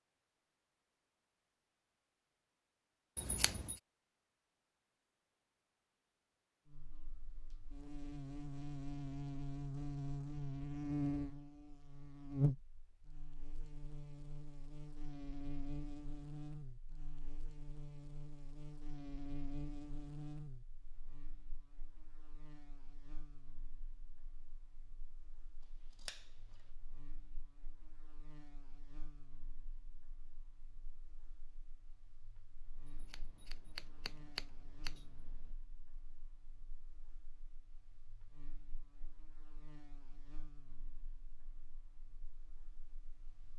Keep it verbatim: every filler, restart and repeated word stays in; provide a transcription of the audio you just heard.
(no speech)